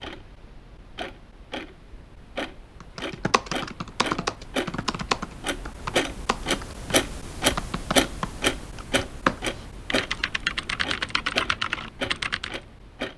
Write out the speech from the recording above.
(no speech)